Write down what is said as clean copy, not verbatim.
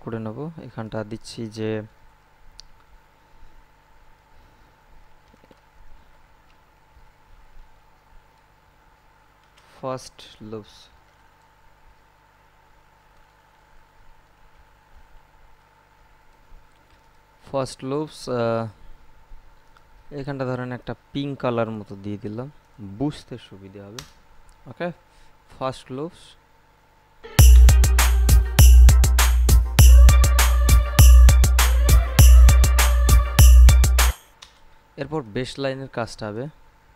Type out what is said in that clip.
করে নেব এখানটা দিচ্ছি যে ফার্স্ট লুপস এখানটা ধরেন একটা পিঙ্ক কালার মতো দিয়ে দিলাম বুঝতে সুবিধা হবে ওকে ফার্স্ট লুপস এরপর বেস লাইনের কাজটা হবে